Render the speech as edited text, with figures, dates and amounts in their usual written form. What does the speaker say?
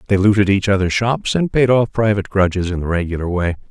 They looted each other's shops and paid off private grudges in the regular way.